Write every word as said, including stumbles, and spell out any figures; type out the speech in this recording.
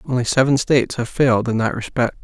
Only seven states have failed in that respect.